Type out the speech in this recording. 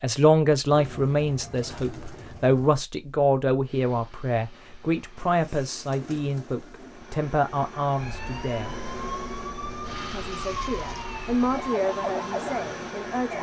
As long as life remains there's hope. Thou rustic God, O hear our prayer. Great Priapus, I thee invoke. Temper our arms to dare. Cousin Sophia, and Marjorie overheard him say, in urgent